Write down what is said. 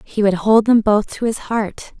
He would hold them both to his heart.